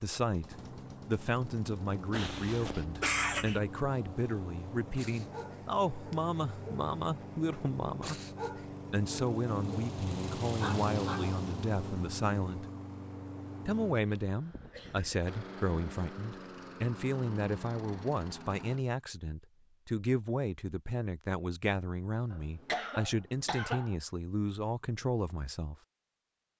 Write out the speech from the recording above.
The sight, the fountains of my grief reopened, and I cried bitterly, repeating, "Oh, mamma, mamma, little mamma," and so went on weeping and calling wildly on the deaf and the silent. "Come away, madame," I said, growing frightened, and feeling that if I were once, by any accident, to give way to the panic that was gathering round me, I should instantaneously lose all control of myself.